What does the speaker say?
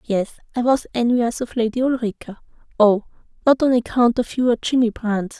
Yes, I was envious of Lady Ulrika. Oh, not on account of you or Jimmy Brand,